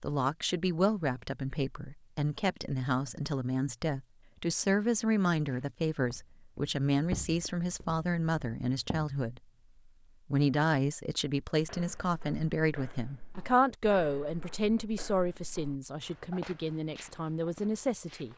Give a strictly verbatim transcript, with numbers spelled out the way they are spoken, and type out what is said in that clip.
The lock should be well wrapped up in paper, and kept in the house until a man's death, to serve as a reminder of the favors which a man receives from his father and mother in his childhood. When he dies, it should be placed in his coffin and buried with him. I can't go and pretend to be sorry for sins I should commit again the next time there was a necessity.